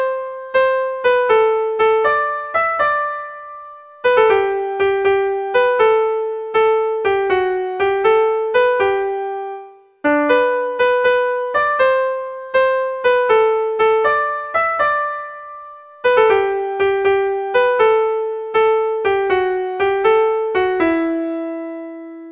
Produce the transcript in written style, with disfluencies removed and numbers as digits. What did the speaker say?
(no speech)